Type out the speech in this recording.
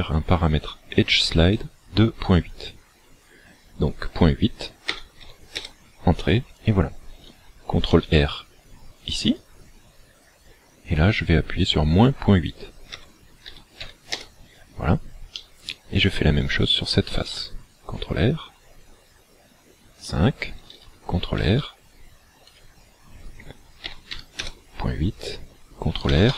un paramètre edgeSlide de 0.8. Donc 0.8, entrée, et voilà. CTRL R ici, et là je vais appuyer sur -0.8. Voilà. Et je fais la même chose sur cette face. CTRL R, 5, CTRL R, 0.8, CTRL R,